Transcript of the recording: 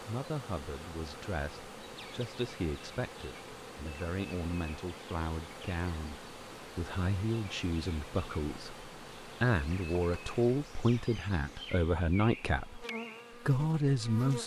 Mother Hubbard was dressed just as he expected, in a very ornamental flowered gown, with high-heeled shoes and buckles, and wore a tall pointed hat over her nightcap. "God is most